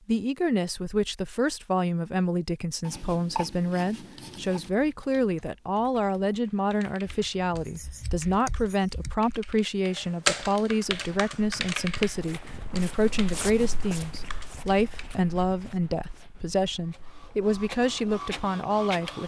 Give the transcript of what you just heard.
The eagerness with which the first volume of Emily Dickinson's poems has been read shows very clearly that all our alleged modern artificiality does not prevent a prompt appreciation of the qualities of directness and simplicity in approaching the greatest themes, life and love and death, possession. It was because she looked upon all life with